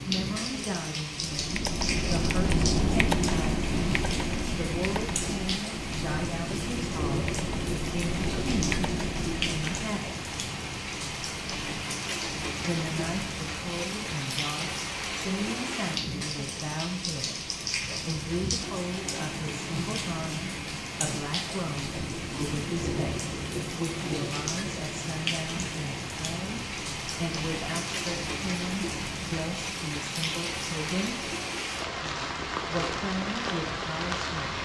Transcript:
Never done. The first and last. The world can die out of his heart in the habit. When the night was cold and dark, the new Sanctuary was bound here, and through the folds of his single garment, a black robe over his face, which will rise at sundown in a cloud, and with outstretched hands, blessed in the symbol pilgrim, the crown with polished